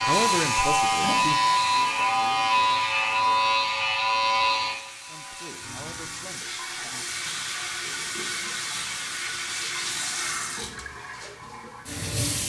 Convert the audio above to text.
However impossible. However slender.